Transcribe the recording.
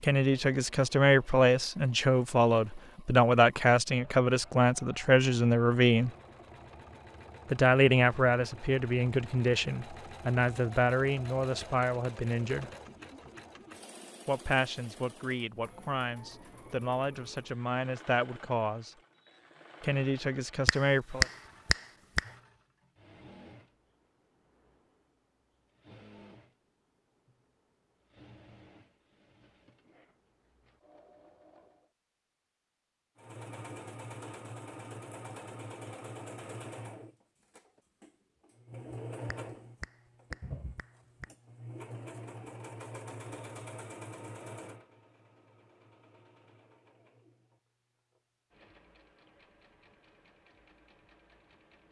Kennedy took his customary place, and Joe followed, but not without casting a covetous glance at the treasures in the ravine. The dilating apparatus appeared to be in good condition, and neither the battery nor the spiral had been injured. What passions, what greed, what crimes the knowledge of such a mine as that would cause. Kennedy took his customary place.